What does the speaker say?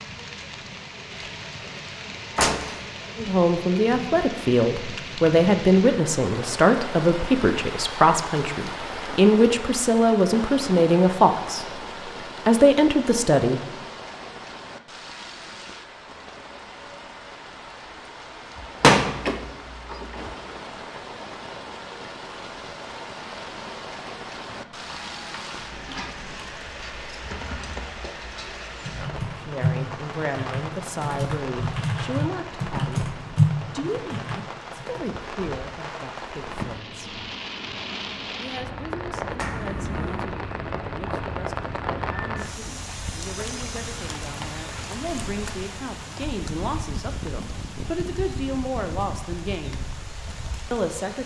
Home from the athletic field, where they had been witnessing the start of a paper chase cross-country, in which Priscilla was impersonating a fox. As they entered the study, Mary and Grandma beside Ruth, she remarked to Patty, "Do you know, it's very queer about that pig Fritz. He has business and threads and makes the rest of it go down the city. He arranges everything down there, and then brings the account of gains and losses up to them. But it's a good deal more loss than gain. Phyllis secretary